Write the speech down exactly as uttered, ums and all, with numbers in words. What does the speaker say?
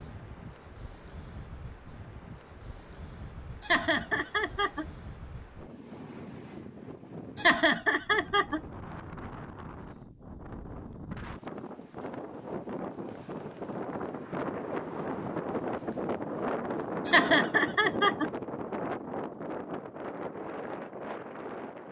(no speech)